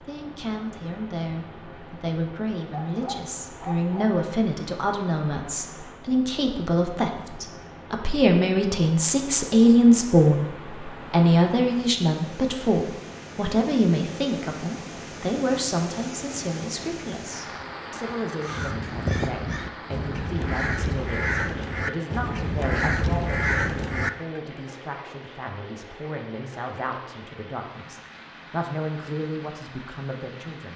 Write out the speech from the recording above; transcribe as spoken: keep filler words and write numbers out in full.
They encamped here and there. They were brave and religious, bearing no affinity to other nomads, and incapable of theft. A peer may retain six aliens born. Any other Englishmen but four. Whatever you may think of them, they were sometimes sincerely scrupulous. Civilization has strength, and you feel like civilization. It is not very abnormal for all these fractured families pouring themselves out into the darkness, not knowing clearly what has become of their children.